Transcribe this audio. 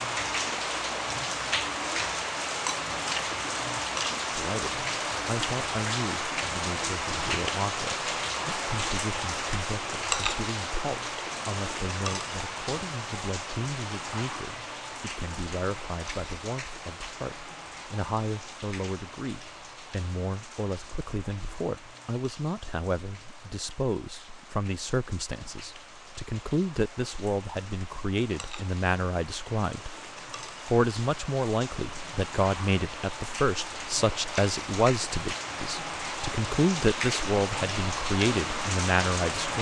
I thought I knew the nature of the aqua. Compositions conjecture is giving pulp unless they know that according as the blood changes its nature, it can be rarefied by the warmth of the heart in a higher or lower degree, and more or less quickly than before. I was not, however, disposed, from these circumstances, to conclude that this world had been created in the manner I described, for it is much more likely that God made it at the first such as it was to be. To conclude that this world had been created in the manner I described,